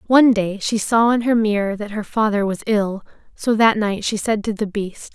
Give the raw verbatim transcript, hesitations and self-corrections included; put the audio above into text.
One day she saw in her mirror that her father was ill, so that night she said to the beast,